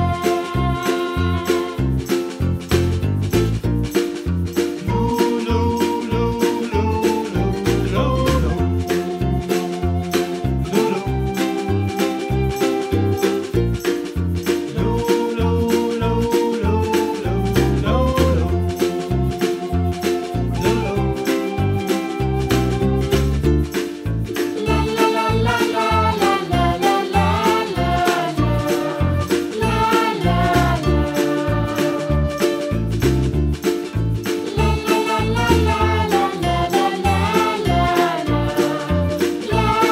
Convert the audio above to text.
(no speech)